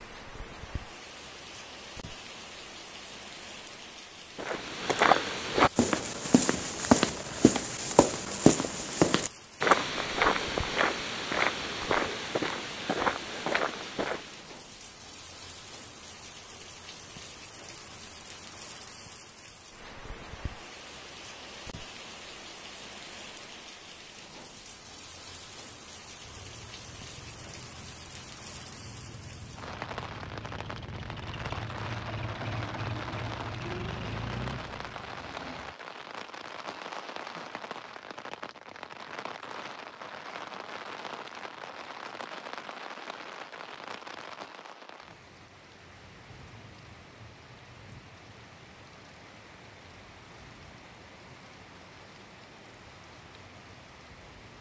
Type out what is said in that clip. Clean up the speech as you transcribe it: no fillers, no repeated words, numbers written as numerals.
(no speech)